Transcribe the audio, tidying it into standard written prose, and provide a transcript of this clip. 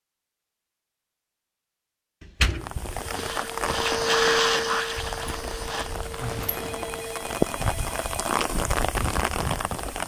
(no speech)